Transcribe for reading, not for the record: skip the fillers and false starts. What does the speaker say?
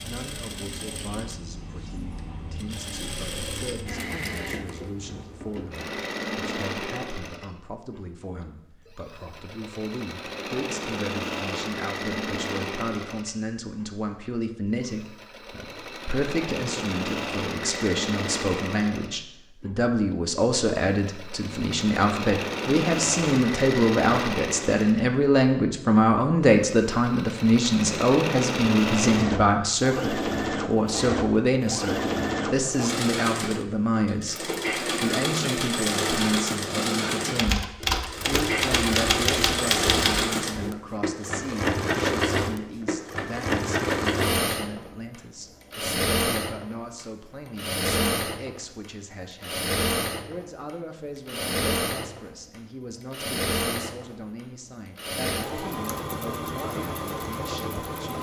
None of which advises or teams to but instead is finding a solution for them, which had happened unprofitably for him, but profitably for Lee. Greeks converted the Asian alphabet, which was partly consonantal, into one purely phonetic, a perfect instrument for the expression of spoken language. The W was also added to the Phoenician alphabet. We have seen in the table of alphabets that in every language from our own day to the time of the Phoenicians, O has been represented by a circle, or a circle within a circle. This is in the alphabet of the Mayas. The ancient people of the peninsula of Yucatan claim that the orthodox them across the sea, in the east, Atlantis, and Atlantis. Not so plainly the X, which is #. Words other affairs were very prosperous, and he was not to be sorted on any side.